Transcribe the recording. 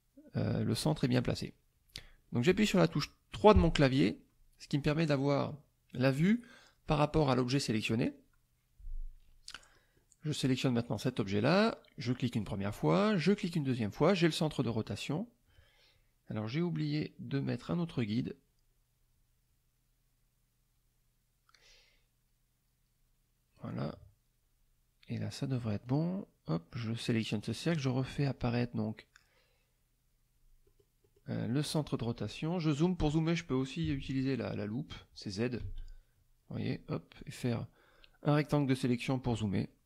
le centre est bien placé. Donc j'appuie sur la touche 3 de mon clavier, ce qui me permet d'avoir la vue par rapport à l'objet sélectionné. Je sélectionne maintenant cet objet-là, je clique une première fois, je clique une deuxième fois, j'ai le centre de rotation. Alors j'ai oublié de mettre un autre guide. Voilà. Et là ça devrait être bon. Hop, je sélectionne ce cercle, je refais apparaître donc le centre de rotation. Je zoome. Pour zoomer, je peux aussi utiliser la loupe, c'est Z. Vous voyez, hop, et faire un rectangle de sélection pour zoomer.